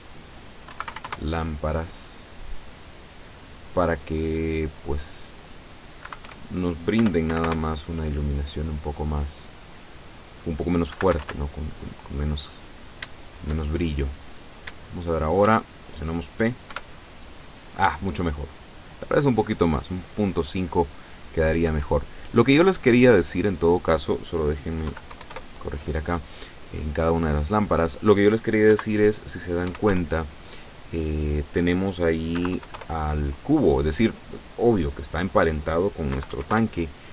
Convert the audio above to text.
lámparas para que pues nos brinden nada más una iluminación un poco menos fuerte, ¿no? con menos brillo. Vamos a ver ahora, presionamos P. Mucho mejor. Tal vez un poquito más, un 0.5 quedaría mejor. Lo que yo les quería decir en todo caso, solo déjenme corregir acá en cada una de las lámparas. Lo que yo les quería decir es, si se dan cuenta, tenemos ahí al cubo, es decir, obvio que está emparentado con nuestro tanque,